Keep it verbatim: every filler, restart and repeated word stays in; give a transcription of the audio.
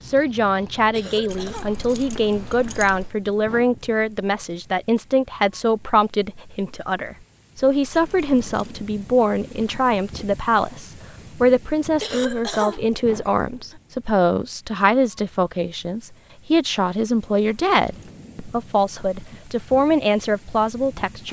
Sir John chatted gaily until he gained good ground for delivering to her the message that instinct had so prompted him to utter. So he suffered himself to be borne in triumph to the palace, where the princess threw herself into his arms. Suppose, to hide his defalcations, he had shot his employer dead? A falsehood, to form an answer of plausible texture